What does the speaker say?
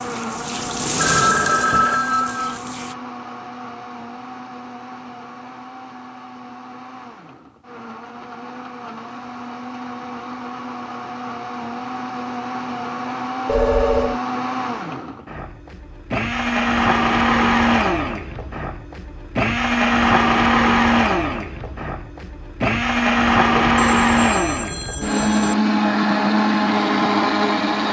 (no speech)